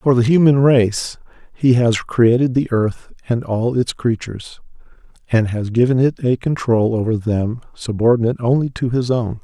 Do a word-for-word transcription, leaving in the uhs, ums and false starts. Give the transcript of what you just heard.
For the human race, he has created the earth and all its creatures, and has given it a control over them subordinate only to his own.